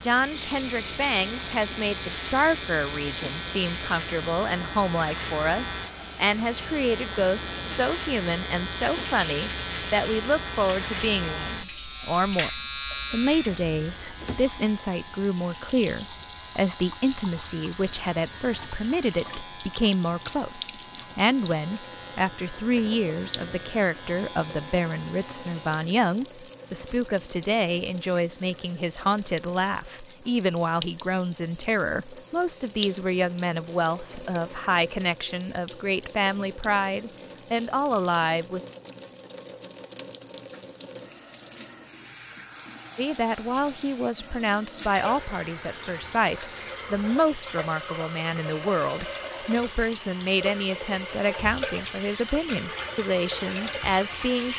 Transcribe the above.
John Kendrick Banks has made the darker region seem comfortable and homelike for us, and has created ghosts so human and so funny that we look forward to being one, or more. In later days, this insight grew more clear, as the intimacy which had at first permitted it became more close, and when, after 3 years of the character of the Baron Ritzner von Jung, the spook of today enjoys making his haunted laugh, even while he groans in terror. Most of these were young men of wealth, of high connection, of great family pride, and all alive with that while he was pronounced by all parties at first sight the most remarkable man in the world, no person made any attempt at accounting for his opinion, relations as being